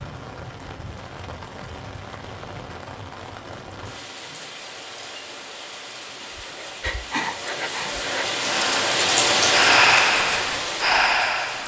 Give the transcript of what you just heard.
(no speech)